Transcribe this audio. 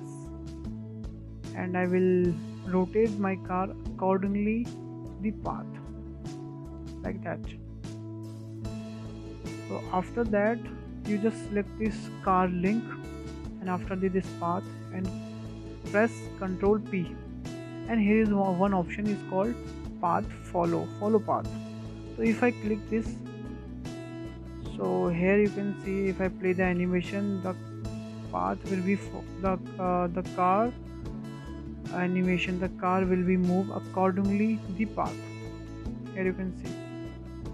and I will rotate my car accordingly the path, like that. So after that you just select this car link, and after this path, and press Ctrl P, and here is one option is called path follow path. So if I click this, so here you can see if I play the animation, the path will be the car animation, the car will be moved accordingly the path. Here you can see.